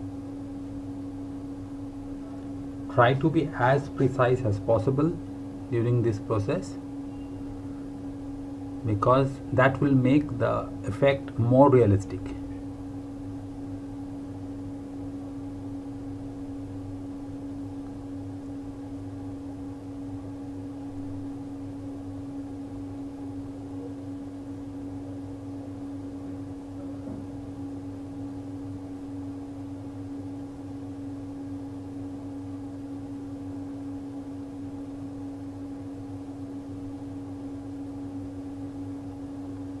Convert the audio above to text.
Try to be as precise as possible during this process, because that will make the effect more realistic.